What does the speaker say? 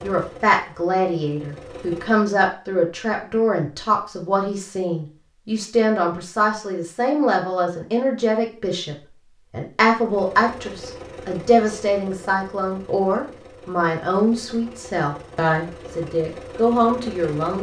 You're a fat gladiator who comes up through a trapdoor and talks of what he's seen. You stand on precisely the same level as an energetic bishop, an affable actress, a devastating cyclone, or mine own sweet self. "Fine," said Dick. "Go home to your lonely